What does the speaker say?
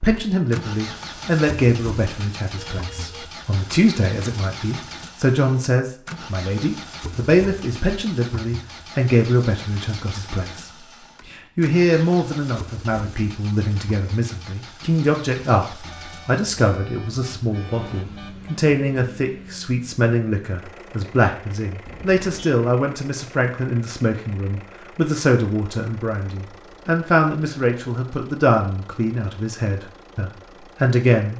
pension him liberally, and let Gabriel Betteridge have his place. On the Tuesday, as it might be, Sir John says, "My lady, the bailiff is pensioned liberally, and Gabriel Betteridge has got his place." You hear more than enough of married people living together miserably. Picking the object up, I discovered it was a small bottle, containing a thick, sweet-smelling liquor, as black as ink. Later still, I went to Mr. Franklin in the smoking room, with the soda water and brandy, and found that Miss Rachel had put the diamond clean out of his head. And again,